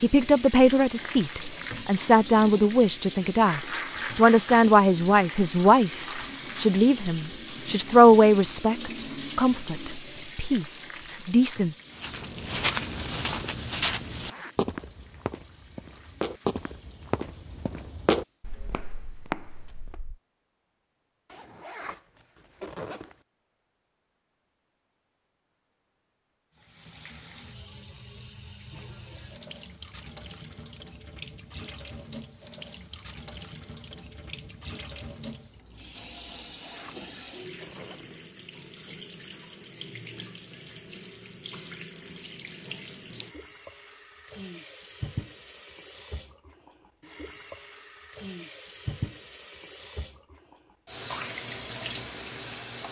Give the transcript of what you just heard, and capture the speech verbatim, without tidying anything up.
He picked up the paper at his feet and sat down with a wish to think it out, to understand why his wife, his wife, should leave him, should throw away respect, comfort, peace, decency.